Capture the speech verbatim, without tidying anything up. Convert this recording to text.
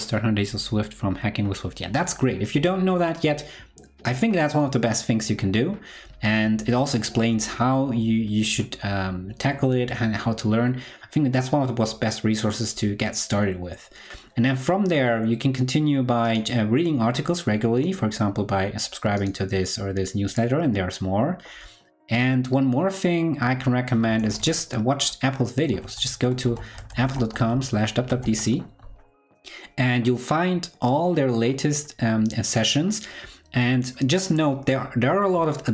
thirteen Days of Swift from Hacking with Swift. Yeah, that's great. If you don't know that yet, I think that's one of the best things you can do. And it also explains how you, you should um, tackle it and how to learn. I think that that's one of the best resources to get started with. And then from there, you can continue by uh, reading articles regularly, for example, by subscribing to this or this newsletter, and there's more. And one more thing I can recommend is just watch Apple's videos. Just go to apple dot com slash w w d c and you'll find all their latest um, sessions. And just note, there, there are a lot of